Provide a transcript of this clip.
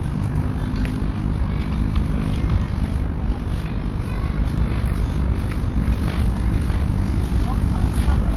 (no speech)